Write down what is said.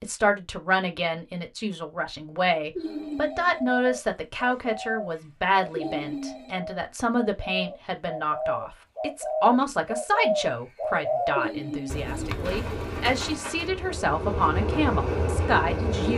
It started to run again in its usual rushing way, but Dot noticed that the cowcatcher was badly bent and that some of the paint had been knocked off. "It's almost like a sideshow," cried Dot enthusiastically, as she seated herself upon a camel. "Skye, did